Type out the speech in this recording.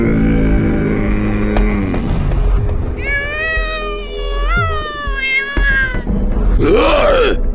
(no speech)